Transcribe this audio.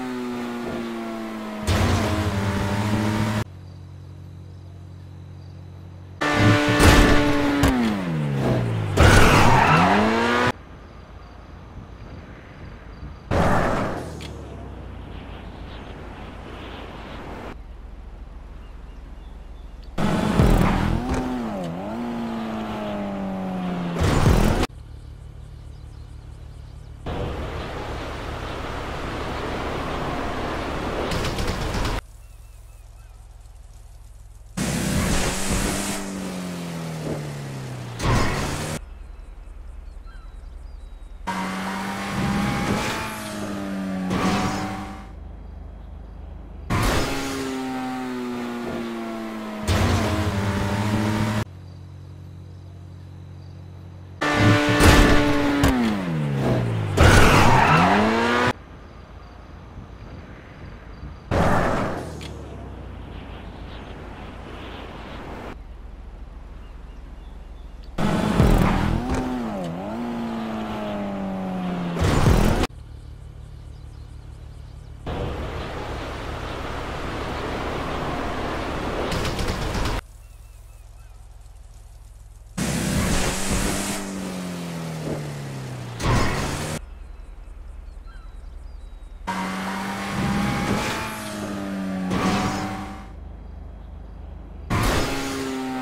(no speech)